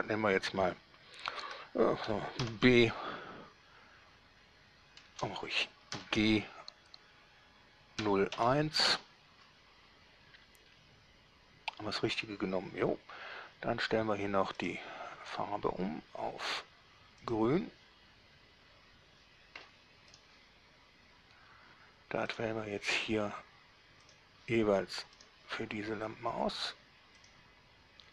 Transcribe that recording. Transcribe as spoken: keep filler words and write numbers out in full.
nehmen wir jetzt mal äh, B, oh, ruhig, G null eins. Haben wir das Richtige genommen? Jo. Dann stellen wir hier noch die Farbe um auf grün. Das wählen wir jetzt hier jeweils für diese Lampen aus.